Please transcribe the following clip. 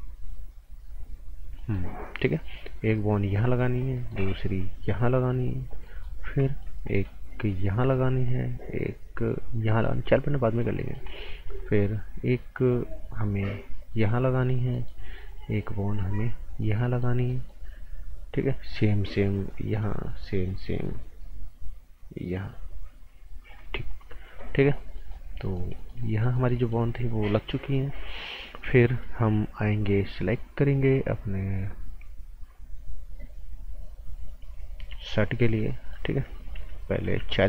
ठीक है, एक बॉन्ड यहाँ लगानी है, दूसरी यहाँ लगानी है, फिर एक यहाँ लगानी है, एक यहाँ लगानी, 4 पॉइंट बाद में कर लेंगे। फिर एक हमें यहाँ लगानी है, एक बॉन्ड हमें यहाँ लगानी है। ठीक है, सेम यहाँ, सेम यहाँ। ठीक है, तो यहाँ हमारी जो बॉन्ड थी वो लग चुकी हैं। फिर हम आएंगे, सिलेक्ट करेंगे अपने सेट के लिए। ठीक है, पहले